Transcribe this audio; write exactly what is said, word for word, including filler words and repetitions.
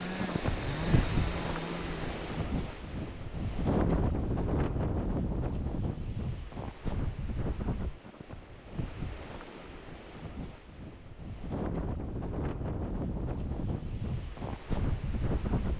(no speech)